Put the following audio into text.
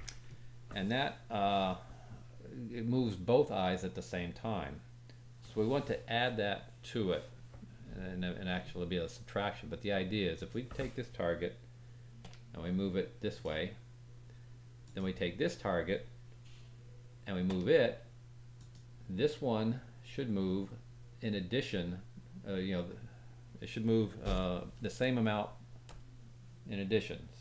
And that it moves both eyes at the same time. So we want to add that to it, and actually be a subtraction. But the idea is if we take this target and we move it this way, then we take this target and we move it, this one should move in addition, it should move the same amount in addition.